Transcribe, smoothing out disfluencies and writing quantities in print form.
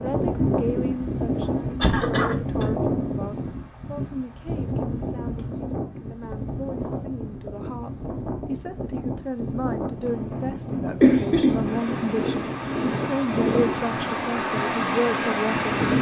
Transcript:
that the gurgling suction of the torrent from above, while from the cave came the sound of music and a man's voice singing to the harp. He says that he could turn his mind to doing his best in that vocation on one condition. The strange idea flashed across him that his words had reference to